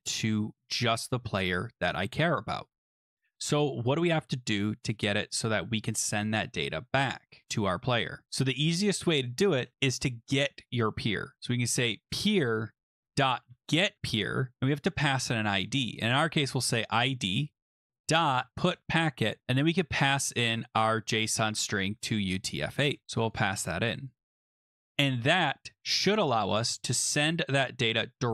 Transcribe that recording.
to just the player that I care about. So what do we have to do to get it so that we can send that data back to our player? So the easiest way to do it is to get your peer. So we can say peer.getPeer, and we have to pass it an ID. And in our case, we'll say ID.putPacket, and then we can pass in our JSON string to UTF-8. So we'll pass that in. And that should allow us to send that data directly